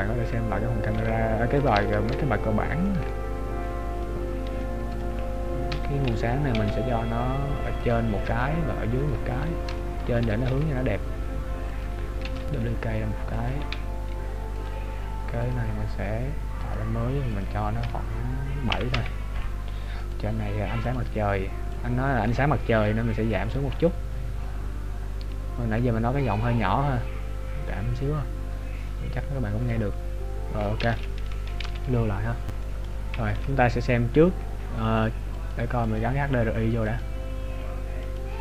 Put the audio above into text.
Bạn có thể xem lại cái phần camera, cái bài cơ bản. Cái nguồn sáng này mình sẽ cho nó ở trên một cái và ở dưới một cái. Trên để nó hướng cho nó đẹp. WK là một cái. Cái này mình sẽ tạo lên mới, mình cho nó khoảng 7 thôi. Trên này là ánh sáng mặt trời. Anh nói là ánh sáng mặt trời nên mình sẽ giảm xuống một chút. Hồi nãy giờ mình nói cái giọng hơi nhỏ ha, giảm một xíu, chắc các bạn cũng nghe được. Rồi ok, lưu lại ha. Rồi chúng ta sẽ xem trước để coi mình gắn HDRI vô đã.